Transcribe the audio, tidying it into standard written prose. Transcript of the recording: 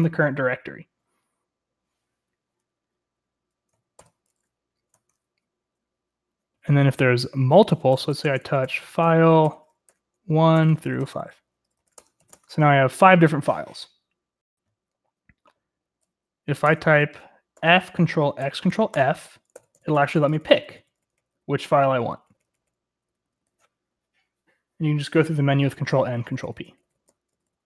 the current directory. And then if there's multiple, so let's say I touch file 1 through 5. So now I have 5 different files. If I type F, Control X, Control F, it'll actually let me pick which file I want. And you can just go through the menu with Control N, Control P.